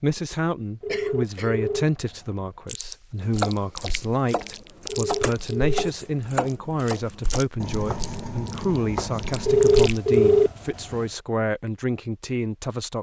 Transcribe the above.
Mrs. Houghton, who was very attentive to the Marquis, and whom the Marquis liked, was pertinacious in her inquiries after Popenjoy, and cruelly sarcastic upon the Dean, Fitzroy Square, and drinking tea in Tavistock